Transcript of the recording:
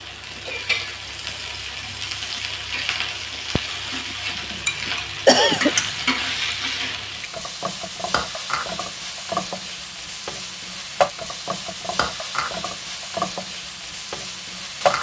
(no speech)